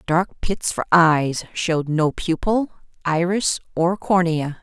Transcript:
Dark pits for eyes showed no pupil, iris, or cornea.